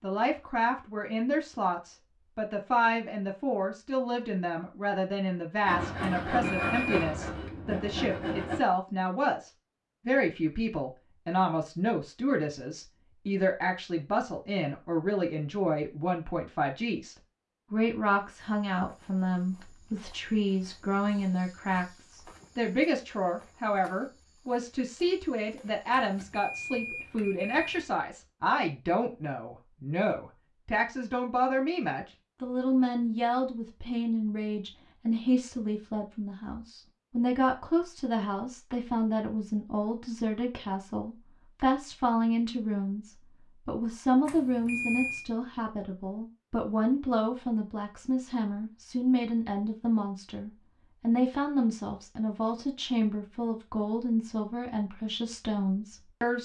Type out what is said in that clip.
The life craft were in their slots, but the 5 and the 4 still lived in them rather than in the vast and oppressive emptiness that the ship itself now was. Very few people, and almost no stewardesses, either actually bustle in or really enjoy 1.5 Gs. Great rocks hung out from them, with trees growing in their cracks. Their biggest chore, however, was to see to it that Adams got sleep, food, and exercise. I don't know. No. Taxes don't bother me much. The little men yelled with pain and rage and hastily fled from the house. When they got close to the house, they found that it was an old deserted castle, fast falling into ruins, but with some of the rooms in it still habitable. But one blow from the blacksmith's hammer soon made an end of the monster, and they found themselves in a vaulted chamber full of gold and silver and precious stones.